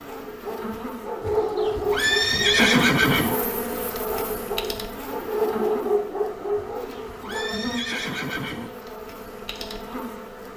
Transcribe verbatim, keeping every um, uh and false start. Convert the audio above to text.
(no speech)